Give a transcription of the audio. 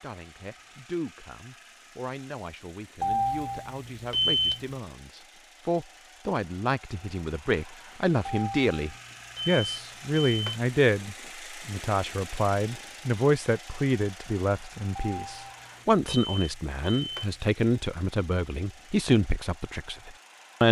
Darling Claire, do come, or I know I shall weaken and yield to Algy's outrageous demands. For, though I'd like to hit him with a brick, I love him dearly. Yes, really, I did, Natasha replied, in a voice that pleaded to be left in peace. Once an honest man has taken to amateur burgling, he soon picks up the tricks of it.